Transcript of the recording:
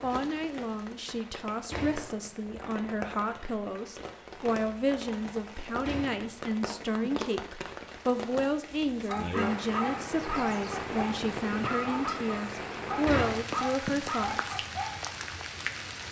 All night long she tossed restlessly on her hot pillows, while visions of pounding ice and stirring cake, of Will's anger and Janet's surprise when she found her in tears, whirled through her thoughts.